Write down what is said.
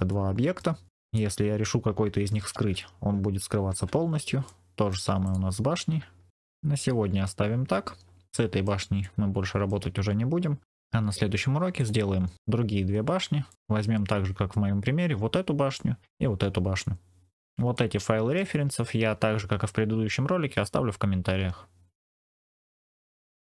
2 объекта. Если я решу какой-то из них скрыть, он будет скрываться полностью. То же самое у нас с башней. На сегодня оставим так. С этой башней мы больше работать уже не будем. А на следующем уроке сделаем другие 2 башни. Возьмем так же, как в моем примере, вот эту башню и вот эту башню. Вот эти файлы референсов я так же, как и в предыдущем ролике, оставлю в комментариях.